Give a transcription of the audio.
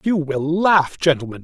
You will laugh, gentlemen.